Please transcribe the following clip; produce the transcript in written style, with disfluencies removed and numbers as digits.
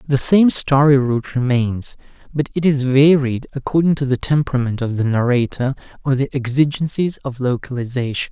The same story route remains, but it is varied according to the temperament of the narrator or the exigencies of localization.